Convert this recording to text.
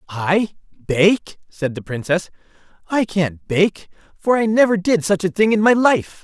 "I bake?" said the Princess. "I can't bake, for I never did such a thing in my life."